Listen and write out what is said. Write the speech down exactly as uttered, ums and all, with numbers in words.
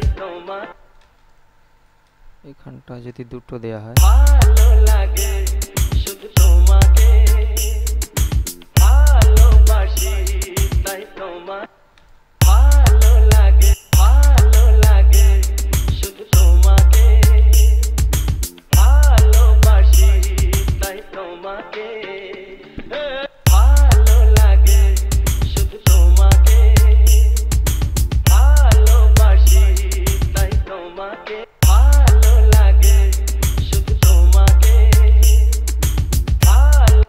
এখানটা যদি দুটো দেয়া হয় ভালো লাগে শুধু তোমাকে ভালোবাসি তাই তোমার ভালো লাগে ভালো লাগে শুধু তোমাকে ভালোবাসি তাই তোমাকে ভালো লাগে শুধু তোমাকে ভালোবাসি তাই তোমাকে ভালো লাগে শুধু তোমাকে ভালো